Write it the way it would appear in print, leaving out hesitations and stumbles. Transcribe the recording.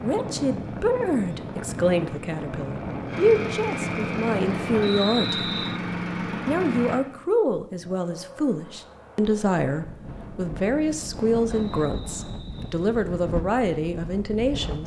"Wretched bird!" exclaimed the caterpillar. "You jest with my inferiority. Now you are cruel as well as foolish." And Desire, with various squeals and grunts, delivered with a variety of intonations,